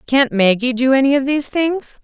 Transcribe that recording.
Can't Maggie do any of these things?